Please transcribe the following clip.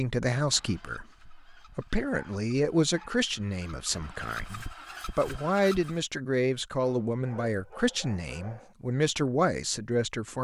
to the housekeeper. Apparently, it was a Christian name of some kind. But why did Mr. Graves call the woman by her Christian name when Mr. Weiss addressed her